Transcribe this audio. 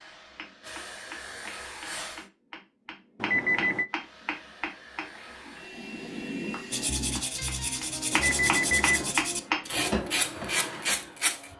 (no speech)